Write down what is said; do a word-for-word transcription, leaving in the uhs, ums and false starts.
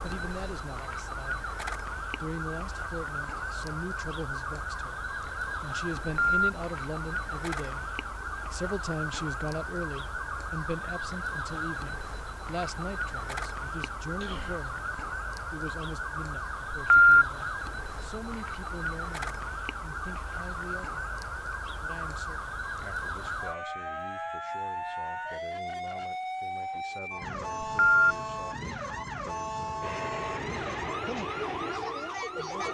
But even that is not all, said I. During the last fortnight, some new trouble has vexed her, and she has been in and out of London every day. Several times she has gone out early, and been absent until evening. Last night, Travis, with his journey before her, it was almost midnight before she came back. So many people know me and think kindly of her, but I am certain. After this crossing, the youth for sure himself that at any moment they might be settling in or thinking of yourself.